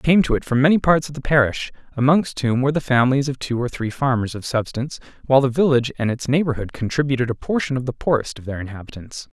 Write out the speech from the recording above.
came to it from many parts of the parish, amongst whom were the families of 2 or 3 farmers of substance, while the village and its neighborhood contributed a portion of the poorest of their inhabitants.